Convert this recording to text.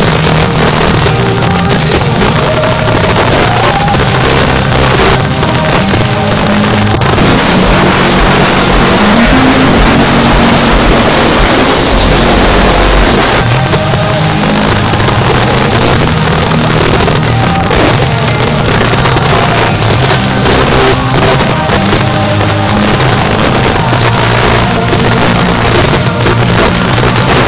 (no speech)